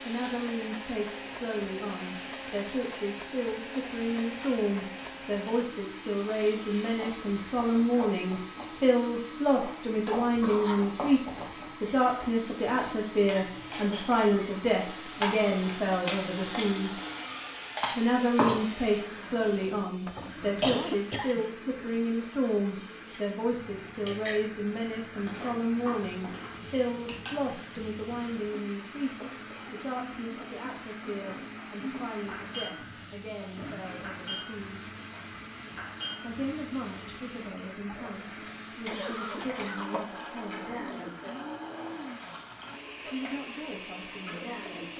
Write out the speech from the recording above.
and as onions paced slowly by, their torches still flickering in the storm, their voices still raised in menace and solemn warning, till, lost amid the windings in the streets, the darkness of the atmosphere and the silence of death again fell over the sea. And as Onions paced slowly on, their torches still flickering in the storm, their voices still raised in menace and solemn warning, till, lost amid the windings in the streets, the darkness of the atmosphere and the silence of death again fell over the sea. By the end of March, Isabel was in Paris, where she had been forbidden her lover's home. Dad. He would not go far from me. Dad.